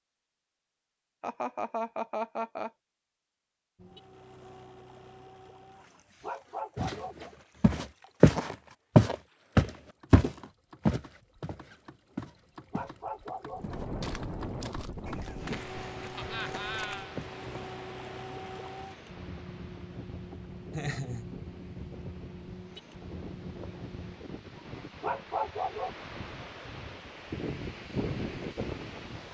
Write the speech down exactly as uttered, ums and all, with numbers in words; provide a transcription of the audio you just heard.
(no speech)